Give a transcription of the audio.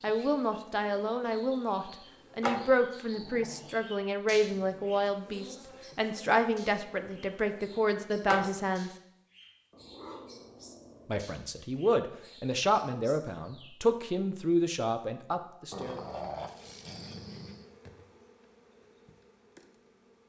I will not die alone, I will not!" And he broke from the priest, struggling and raving like a wild beast, and striving desperately to break the cords that bound his hands. My friend said he would, and the shopman thereupon took him through the shop and up the stairway.